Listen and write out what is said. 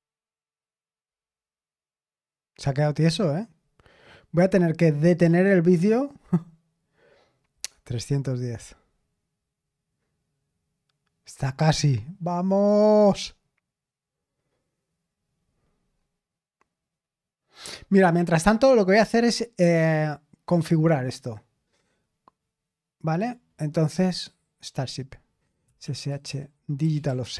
Se ha quedado tieso, ¿eh? Voy a tener que detener el vídeo. 310. Está casi. ¡Vamos! Mira, mientras tanto lo que voy a hacer es configurar esto. ¿Vale? Entonces, Starship. SSH Digital Offset.